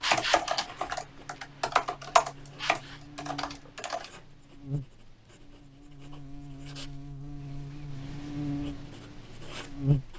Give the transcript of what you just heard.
(no speech)